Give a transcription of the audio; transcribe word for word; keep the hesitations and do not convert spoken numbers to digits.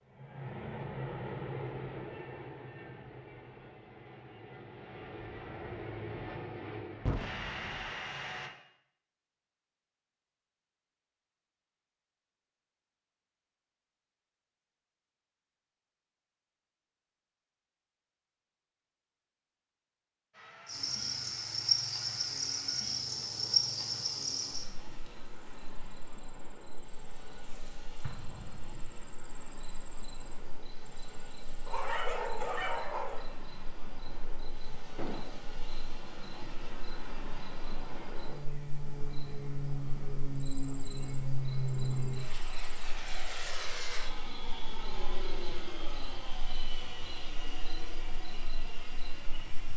(no speech)